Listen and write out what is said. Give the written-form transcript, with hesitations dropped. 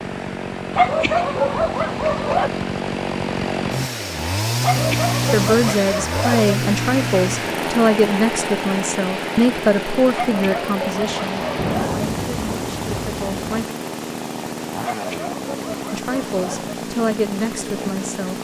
Their birds' eggs, play, and trifles, till I get vexed with myself, make but a poor figure at composition. Trifles, till I get vexed with myself.